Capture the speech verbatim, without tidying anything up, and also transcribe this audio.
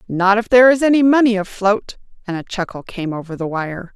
Not if there is any money afloat," and a chuckle came over the wire.